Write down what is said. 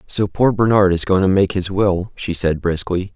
"So poor Bernard is going to make his will," she said briskly.